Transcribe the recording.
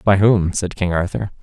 "By whom?" said King Arthur.